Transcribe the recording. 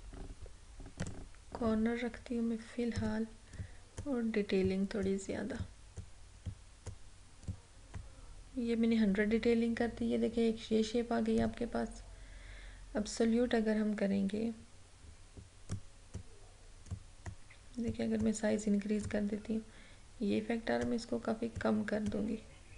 Corner रखती हूँ मैं फ़िलहाल, और डिटेलिंग थोड़ी ज़्यादा। ये मैंने 100 डिटेलिंग कर दी है। देखिए एक ये शेप आ गई आपके पास। अब सल्यूट अगर हम करेंगे, देखिए अगर मैं साइज़ इंक्रीज़ कर देती हूँ ये इफ़ेक्ट आ रहा है, मैं इसको काफ़ी कम कर दूँगी।